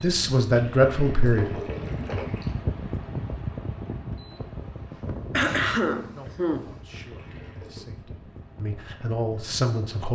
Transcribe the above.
This was that dreadful period. No, sure, saved me and all semblance of hope.